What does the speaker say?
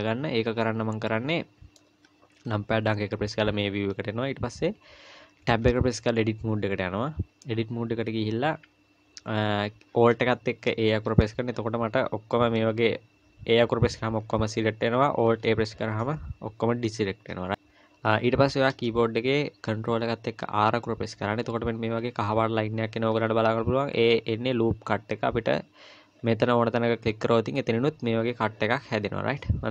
ගන්න. ඒක කරන්න මම කරන්නේ numpad අංක 1 press කරලා මේ view එකට එනවා. ඊට පස්සේ tab එක press කරලා edit mode එකට යනවා. edit mode එකට ගිහිල්ලා alt එකත් එක්ක a අකුර press කරන. එතකොට මට ඔක්කොම මේ වගේ a අකුර press කරාම ඔක්කොම select වෙනවා. alt a press කරාම ඔක්කොම deselect වෙනවා. ඊට පස්සේ ඔයා keyboard එකේ control එකත් එක්ක r අකුර press කරන්න. එතකොට මෙන්න මේ වගේ කහපාට line එකක් එනවා. ඔයගලන්ට බලා ගන්න පුළුවන්. ඒ එන්නේ loop cut එක. අපිට මෙතන ඕන තැනක click කරවතින් එතනිනුත් මේ වගේ cut එකක් හැදෙනවා. right